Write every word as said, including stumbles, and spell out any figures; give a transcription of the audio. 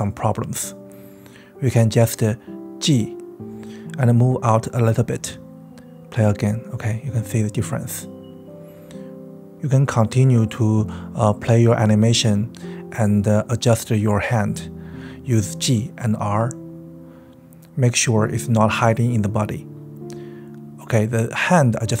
some problems. We can just uh, G and move out a little bit. Play again. Okay, you can see the difference. You can continue to uh, play your animation and uh, adjust your hand. Use G and R. Make sure it's not hiding in the body. Okay, the hand I just